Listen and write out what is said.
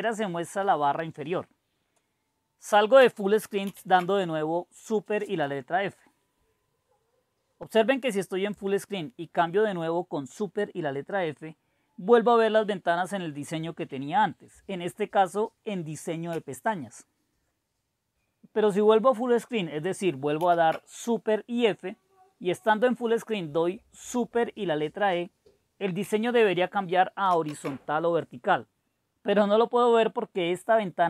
se muestra la barra inferior. Salgo de full screen dando de nuevo super y la letra F. Observen que si estoy en full screen y cambio de nuevo con super y la letra F, vuelvo a ver las ventanas en el diseño que tenía antes, en este caso en diseño de pestañas. Pero si vuelvo a full screen, es decir, vuelvo a dar super y F, y estando en full screen doy super y la letra E, el diseño debería cambiar a horizontal o vertical. Pero no lo puedo ver porque esta ventana